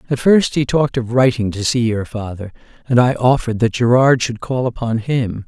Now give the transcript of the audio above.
At first he talked of writing to see your father, and I offered that Gerard should call upon him.